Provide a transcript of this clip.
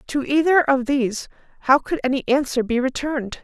To either of these, how could any answer be returned?